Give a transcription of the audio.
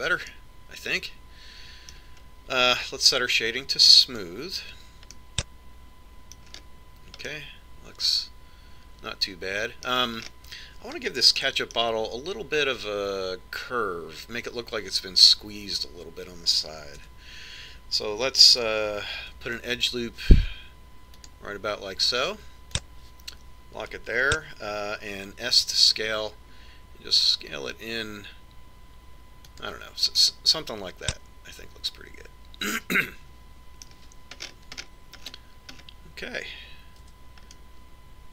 better, I think. Let's set our shading to smooth. Okay, looks not too bad. I want to give this ketchup bottle a little bit of a curve, make it look like it's been squeezed a little bit on the side. So let's put an edge loop right about like so. Lock it there, and S to scale. Just scale it in, I don't know, something like that. I think looks pretty good. Okay.